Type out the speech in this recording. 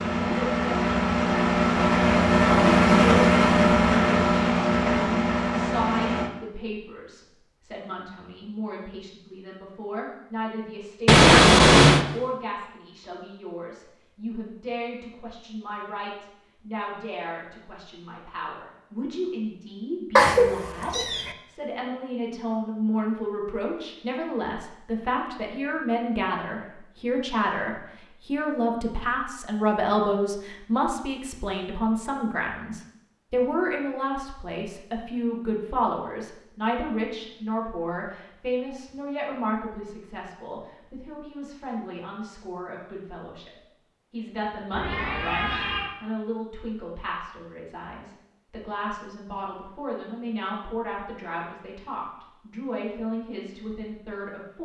Sign the papers, said Montoni, more impatiently than before. Neither the estate or Gascony shall be yours. You have dared to question my right, now dare to question my power. Would you indeed be glad? Said Emily in a tone of mournful reproach. Nevertheless, the fact that here men gather, here chatter, here love to pass and rub elbows, must be explained upon some grounds. There were in the last place a few good followers, neither rich nor poor, famous nor yet remarkably successful, with whom he was friendly on the score of good fellowship. He's death and money, right? And a little twinkle passed over his eyes. The glasses and bottle before them, and they now poured out the draught as they talked, Drouet filling his to within 1/3 of